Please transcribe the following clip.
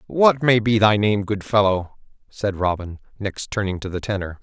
"What may be thy name, good fellow?" said Robin, next turning to the tenor.